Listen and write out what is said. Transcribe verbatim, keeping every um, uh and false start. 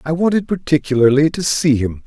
I wanted particularly to see him.